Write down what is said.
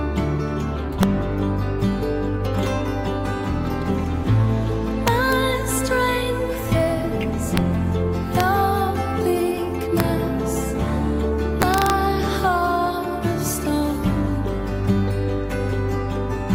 (no speech)